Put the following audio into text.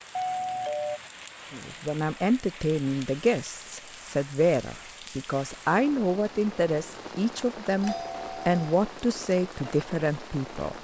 "When I'm entertaining the guests," said Vera, "because I know what interests each of them and what to say to different people.